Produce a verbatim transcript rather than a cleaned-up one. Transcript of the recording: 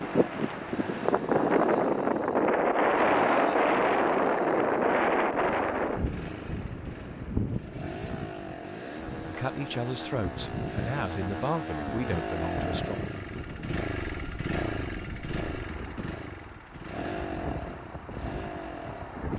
Cut each other's throats, and ours in the bargain if we don't belong to a strong.